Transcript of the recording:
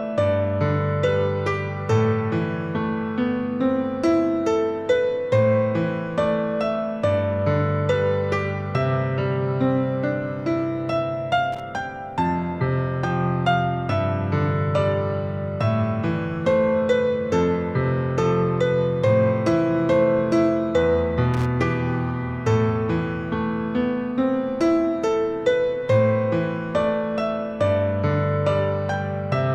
(no speech)